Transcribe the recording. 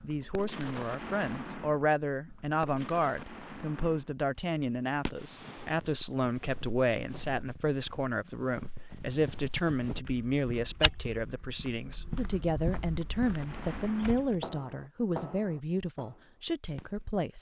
These horsemen were our friends, or rather, an avant-garde, composed of D'Artagnan and Athos. Athos alone kept away and sat in the furthest corner of the room, as if determined to be merely a spectator of the proceedings. Together and determined that the miller's daughter, who was very beautiful, should take her place.